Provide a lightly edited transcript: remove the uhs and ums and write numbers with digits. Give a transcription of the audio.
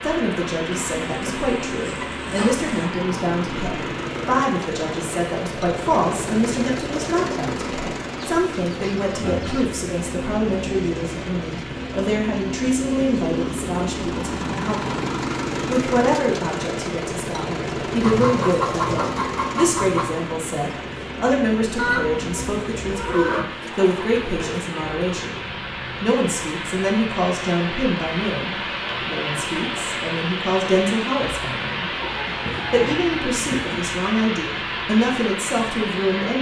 7 of the judges said that was quite true, and Mr. Hampton was bound to pay. 5 of the judges said that was quite false, and Mr. Hampton was not bound to pay. Some think that he went to get proofs against the parliamentary leaders of England of their having treasonably invited the Scottish people to come and help him. With whatever object he went to Scotland, he did little good for them. This great example said, other members took courage and spoke the truth freely, though with great patience and moderation. No one speaks, and then he calls John Pym by name. No one speaks, and then he calls Denzil Hollis by name. But even in pursuit of this wrong idea, enough in itself to have ruined any